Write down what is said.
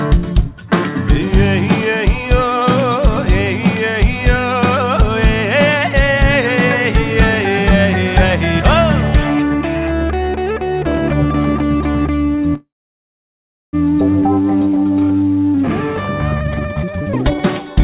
(no speech)